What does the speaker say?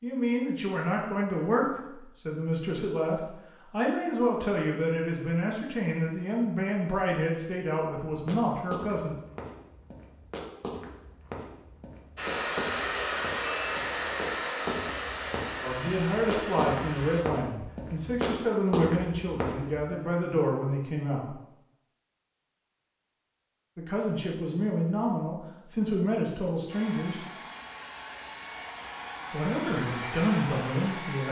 "You mean that you are not going to work?" said the mistress at last. "I may as well tell you that it has been ascertained that the young man Bridehead stayed out with was not her cousin." Well, he had hired a fly from the Red Lion, and 6 or 7 women and children had gathered by the door when they came out. The cousinship was merely nominal, since we met as total strangers. "Whatever have you done, darling?" he